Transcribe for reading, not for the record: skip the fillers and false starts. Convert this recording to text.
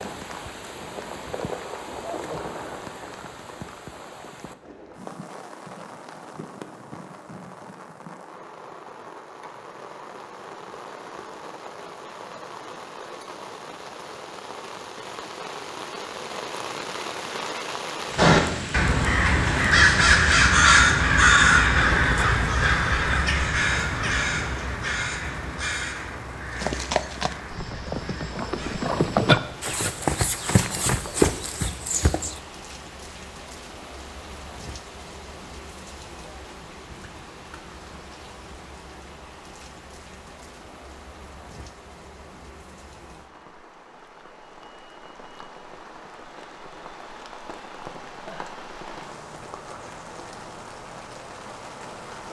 (no speech)